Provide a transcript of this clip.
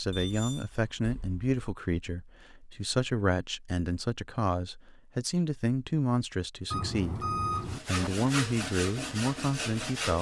of a young, affectionate, and beautiful creature, to such a wretch, and in such a cause, had seemed a thing too monstrous to succeed. And the warmer he grew, the more confident he felt